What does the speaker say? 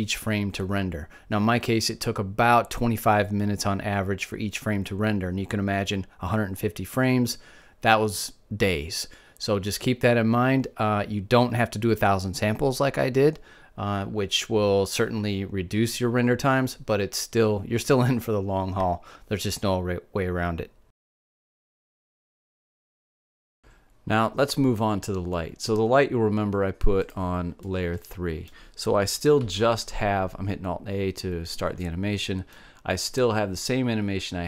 each frame to render. Now in my case it took about 25 minutes on average for each frame to render, and you can imagine 150 frames, that was days. So just keep that in mind. You don't have to do 1,000 samples like I did, which will certainly reduce your render times, but you're still in for the long haul. There's just no way around it. Now let's move on to the light. So the light, you'll remember I put on layer 3. So I still just have, I'm hitting Alt A to start the animation. I still have the same animation I